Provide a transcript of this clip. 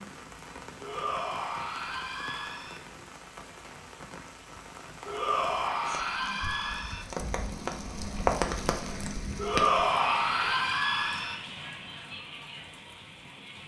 (no speech)